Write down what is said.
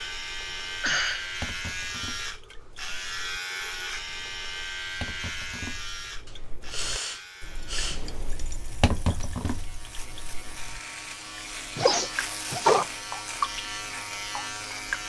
(no speech)